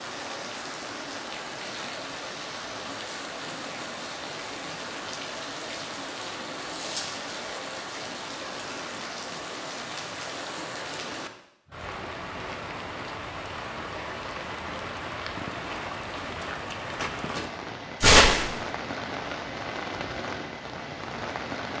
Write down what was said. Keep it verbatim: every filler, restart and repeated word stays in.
(no speech)